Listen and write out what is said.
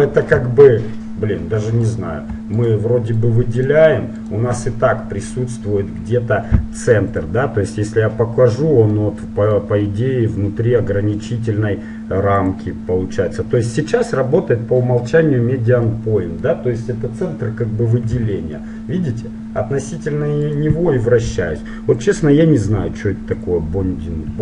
Это как бы, блин, даже не знаю, мы вроде бы выделяем, у нас и так присутствует где-то центр, да, то есть если я покажу, он вот по идее внутри ограничительной рамки получается. То есть сейчас работает по умолчанию median point, да, то есть это центр как бы выделения, видите, относительно него и вращаюсь. Вот честно я не знаю, что это такое бондинг.